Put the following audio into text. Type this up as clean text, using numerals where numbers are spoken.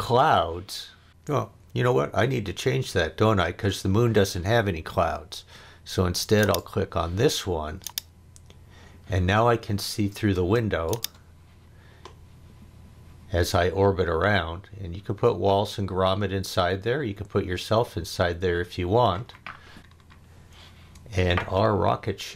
clouds. Oh, you know what? I need to change that, don't I? Because the moon doesn't have any clouds. So instead, I'll click on this one. And now I can see through the window as I orbit around. And you can put Wallace and Gromit inside there. You can put yourself inside there if you want. And our rocket ship